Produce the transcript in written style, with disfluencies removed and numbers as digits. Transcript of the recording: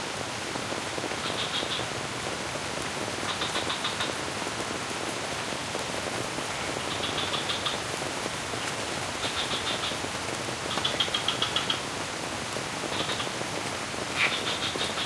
(no speech)